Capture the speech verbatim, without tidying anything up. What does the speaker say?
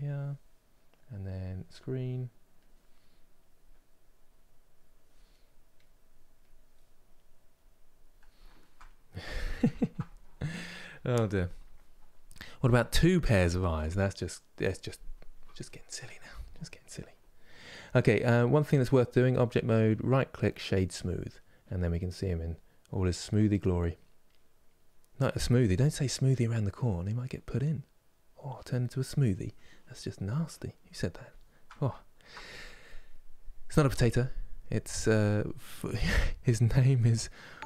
here, and then screen. Oh dear. What about two pairs of eyes? That's just that's just just getting silly now. Just getting silly. Okay, uh, one thing that's worth doing: object mode, right click, shade smooth, and then we can see him in all his smoothie glory. Not a smoothie. Don't say smoothie around the corner. He might get put in. Oh, turn into a smoothie. That's just nasty. Who said that? Oh, it's not a potato. It's uh, his name is